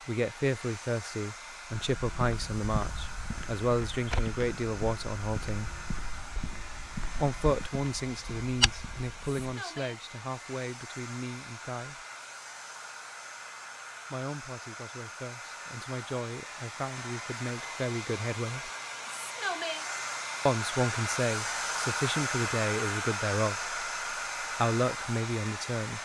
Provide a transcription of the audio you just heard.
We get fearfully thirsty and chip up ice on the march, as well as drinking a great deal of water on halting. On foot, one sinks to the knees, and if pulling on a sledge to halfway between knee and thigh. My own party got away first, and to my joy, I found we could make fairly good headway. Once, one can say, sufficient for the day is the good thereof. Our luck may be on the turn.